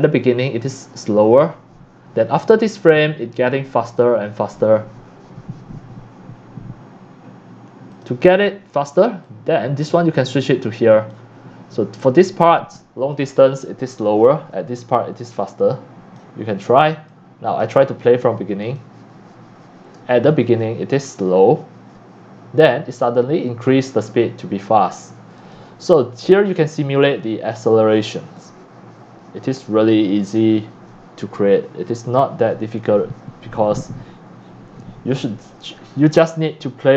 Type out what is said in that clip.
the beginning it is slower, then after this frame it's getting faster and faster. To get it faster, then this one you can switch it to here. So for this part, long distance it is slower, at this part it is faster. You can try. Now I try to play from beginning. At the beginning it is slow, then it suddenly increased the speed to be fast. So here you can simulate the accelerations. It is really easy to create. It is not that difficult because you just need to play